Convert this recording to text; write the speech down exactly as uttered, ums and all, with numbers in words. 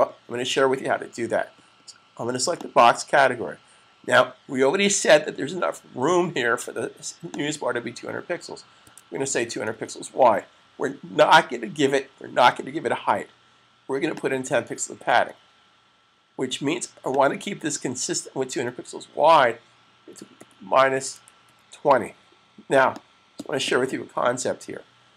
Oh, I'm going to share with you how to do that. So I'm going to select the box category. Now, we already said that there's enough room here for the news bar to be two hundred pixels. We're going to say two hundred pixels. Why? We're not going to give it, we're not going to give it a height. We're going to put in ten pixels of padding, which means I want to keep this consistent with two hundred pixels wide. It's minus twenty. Now, I want to share with you a concept here.